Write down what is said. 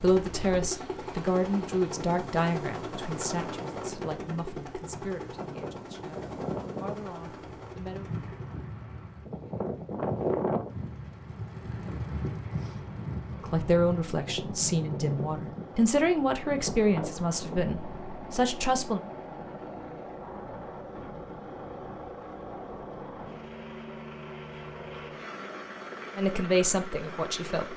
Below the terrace, the garden drew its dark diagram between statues that stood like muffled conspirators on the edge of the shadow. Farther off, the meadow... like their own reflections seen in dim water. Considering what her experiences must have been, such trustful... and to convey something of what she felt.